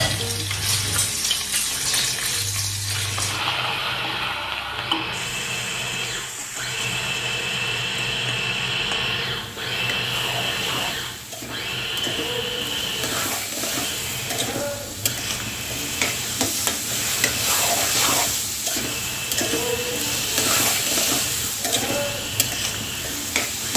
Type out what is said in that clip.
(no speech)